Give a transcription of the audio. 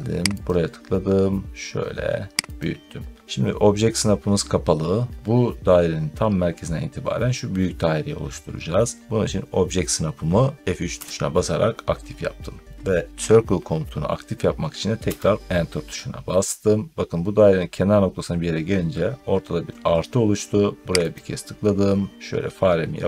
Buraya tıkladım. Şöyle büyüttüm. Şimdi Object Snap'ımız kapalı. Bu dairenin tam merkezinden itibaren şu büyük daireyi oluşturacağız. Bunun için Object Snap'ımı F3 tuşuna basarak aktif yaptım. Ve Circle komutunu aktif yapmak için de tekrar Enter tuşuna bastım. Bakın bu dairenin kenar noktasına bir yere gelince ortada bir artı oluştu. Buraya bir kez tıkladım. Şöyle faremi